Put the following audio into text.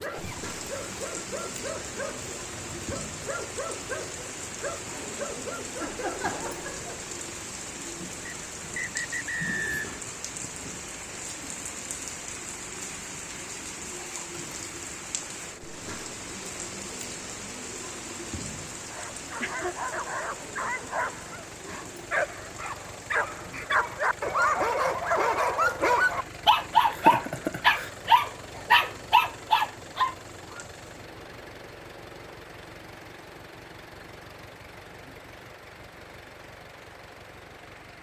(no speech)